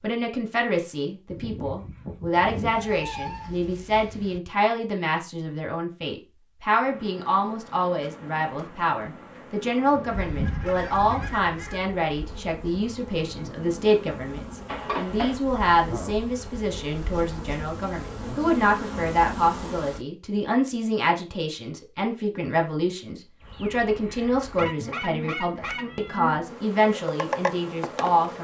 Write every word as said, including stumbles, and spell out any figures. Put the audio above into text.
but in a confederacy, the people, without exaggeration, may be said to be entirely the masters of their own fate, power being almost always the rival of power. The general government will at all times stand ready to check the usurpations of the state governments, and these will have the same disposition towards the general government. Who would not prefer that possibility to the unceasing agitations and frequent revolutions which are the continual scourges of petty republics? It cause eventually endangers all from